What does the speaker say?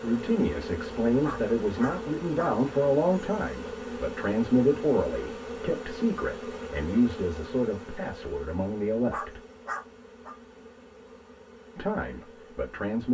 Rutenius explains that it was not written down for a long time, but transmitted orally, kept secret, and used as a sort of password among the elect.